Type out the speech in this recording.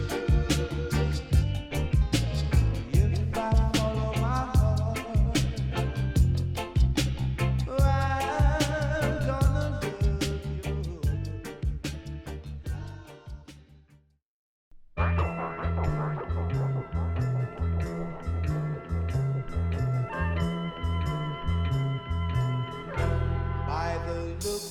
(no speech)